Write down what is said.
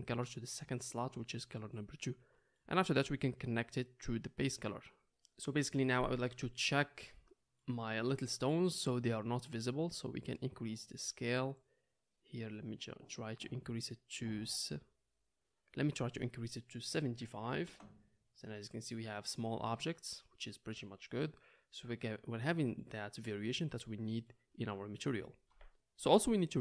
color to the second slot, which is color number 2. And after that, we can connect it to the base color. So basically now I would like to check my little stones so they are not visible. So we can increase the scale. Here, let me try to increase it to 75. So as you can see, we have small objects, which is pretty much good. So we're having that variation that we need in our material. So also we need to